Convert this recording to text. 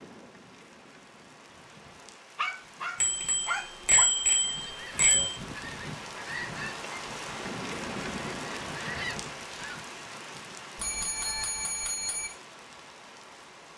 (no speech)